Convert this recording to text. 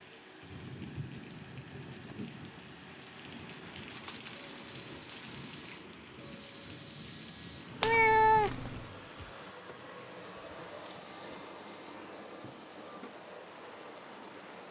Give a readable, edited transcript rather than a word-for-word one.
(no speech)